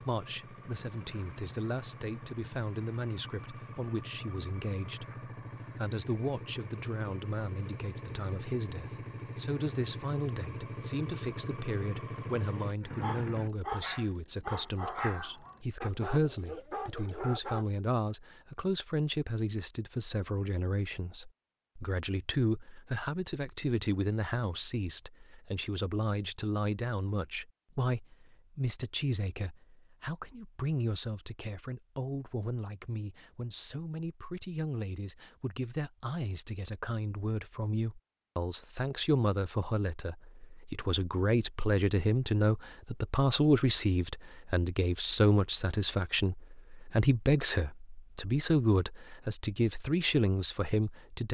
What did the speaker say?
March the 17th is the last date to be found in the manuscript on which she was engaged. And as the watch of the drowned man indicates the time of his death, so does this final date seem to fix the period when her mind could no longer pursue its accustomed course. Heathcote of Hursley, between whose family and ours, a close friendship has existed for several generations. Gradually, too, her habits of activity within the house ceased, and she was obliged to lie down much. "Why, Mr. Cheesacre, how can you bring yourself to care for an old woman like me, when so many pretty young ladies would give their eyes to get a kind word from you?" Charles thanks your mother for her letter. It was a great pleasure to him to know that the parcel was received, and gave so much satisfaction, and he begs her to be so good as to give 3 shillings for him to